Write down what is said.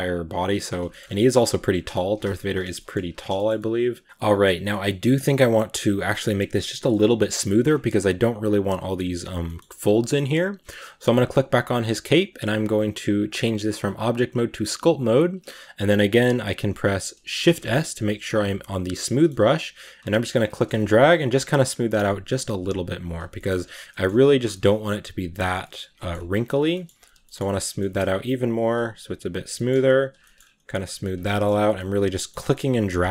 entire body. So, and he is also pretty tall. Darth Vader is pretty tall, I believe. All right, now I do think I want to actually make this just a little bit smoother because I don't really want all these folds in here. So I'm going to click back on his cape and I'm going to change this from object mode to sculpt mode. And then again, I can press Shift S to make sure I'm on the smooth brush. And I'm just going to click and drag and just kind of smooth that out just a little bit more because I really just don't want it to be that wrinkly. So I want to smooth that out even more so it's a bit smoother. Kind of smooth that all out. I'm really just clicking and dragging